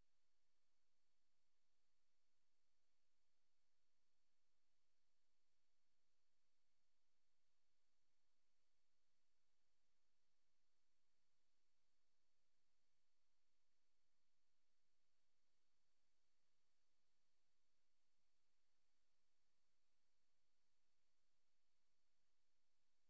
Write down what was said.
(no speech)